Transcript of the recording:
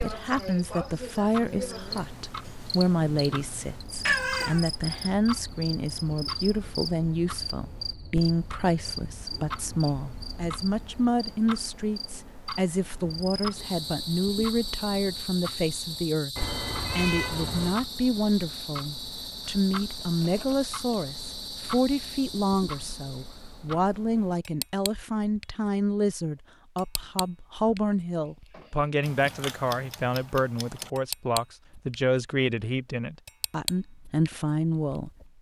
It happens that the fire is hot where my lady sits, and that the hand screen is more beautiful than useful, being priceless but small. As much mud in the streets as if the waters had but newly retired from the face of the earth. And it would not be wonderful to meet a megalosaurus 40 feet long or so, waddling like an elephantine lizard up Holborn Hill. Upon getting back to the car, he found it burdened with the quartz blocks that Joe's greed had heaped in it. Cotton and fine wool,